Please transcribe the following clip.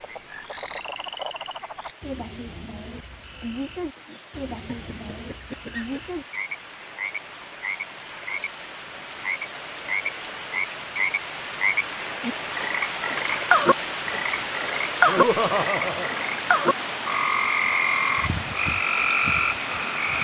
(no speech)